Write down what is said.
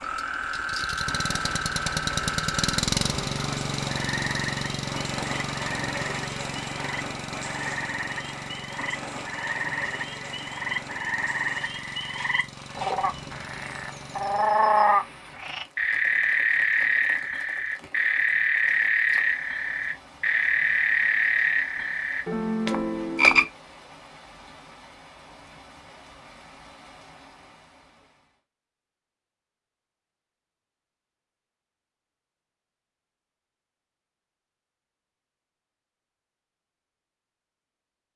(no speech)